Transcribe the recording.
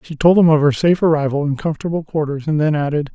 She told them of her safe arrival in comfortable quarters and then added,